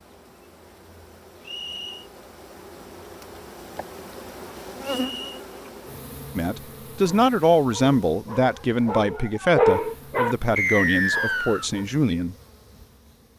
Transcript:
Does not at all resemble that given by Pigafetta of the Patagonians of Port St. Julien.